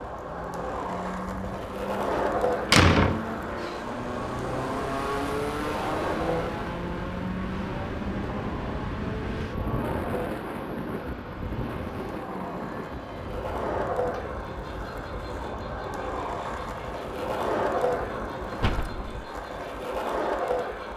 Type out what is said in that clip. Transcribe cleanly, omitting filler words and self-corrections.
(no speech)